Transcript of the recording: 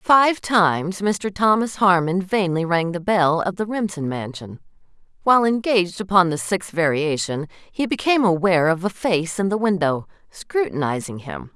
5 times Mr. Thomas Harmon vainly rang the bell of the Remsen mansion. While engaged upon the 6th variation, he became aware of a face in the window, scrutinizing him.